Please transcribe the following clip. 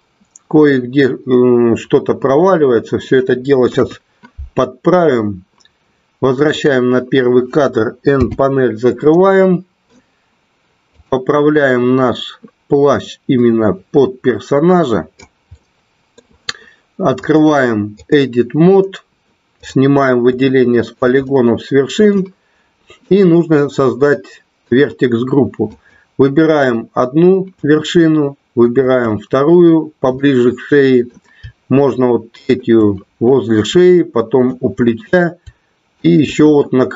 Кое-где что-то проваливается. Все это дело сейчас подправим. Возвращаем на первый кадр. N-панель закрываем. Поправляем наш плащ именно под персонажа. Открываем Edit Mode. Снимаем выделение с полигонов с вершин. И нужно создать Vertex группу. Выбираем одну вершину. Выбираем вторую поближе к шее. Можно вот третью возле шеи. Потом у плеча. И еще вот на